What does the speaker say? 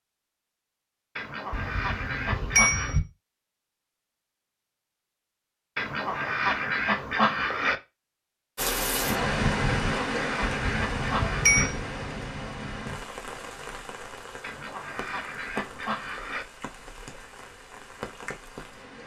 (no speech)